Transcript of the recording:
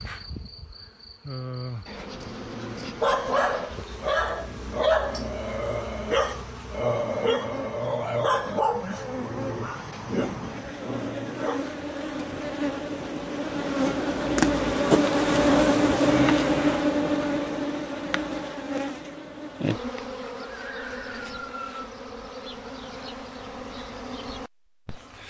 Uh,